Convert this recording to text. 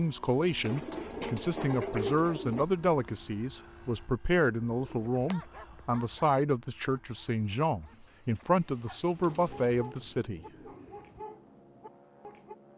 King's collation, consisting of preserves and other delicacies, was prepared in the little room on the side of the Church of St. Jean, in front of the silver buffet of the city.